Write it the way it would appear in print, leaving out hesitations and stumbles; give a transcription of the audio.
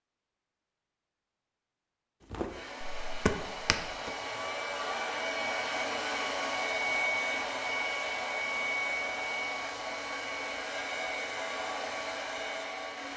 (no speech)